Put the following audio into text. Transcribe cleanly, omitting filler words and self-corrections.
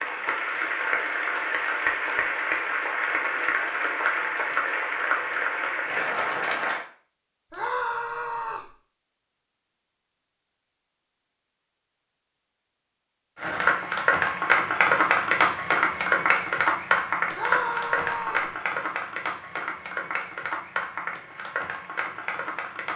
(no speech)